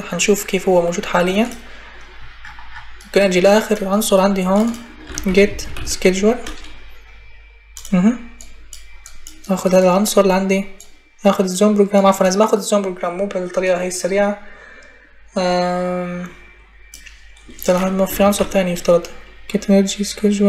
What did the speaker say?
هنشوف كيف هو موجود حاليا. ممكن اجي لاخر عنصر عندي هون get schedule. اخذ هذا العنصر اللي عندي، اخذ الزوم بروجرام، عفوا لازم اخذ الزوم بروجرام مو بالطريقة هي السريعة. طبعا في عنصر تاني يفترض get energy schedule